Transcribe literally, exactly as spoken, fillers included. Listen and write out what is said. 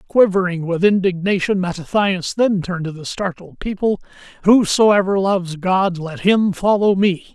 Quivering with indignation, Mattathias then turned to the startled people. "Whosoever loves God, let him follow me."